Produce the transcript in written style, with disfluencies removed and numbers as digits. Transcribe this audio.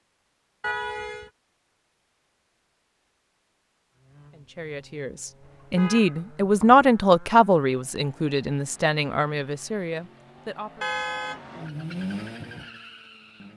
And charioteers. Indeed, it was not until cavalry was included in the standing army of Assyria that operated.